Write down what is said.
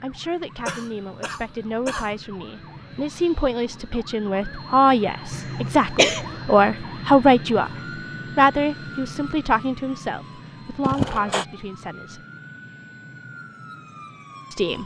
I'm sure that Captain Nemo expected no replies from me, and it seemed pointless to pitch in with, "Ah, yes, exactly," or "How right you are." Rather, he was simply talking to himself, with long pauses between sentences. Steam.